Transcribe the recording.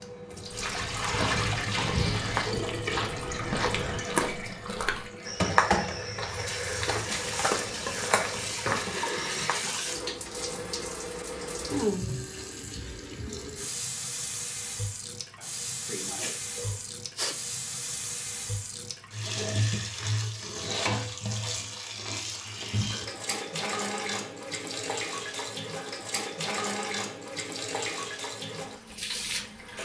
(no speech)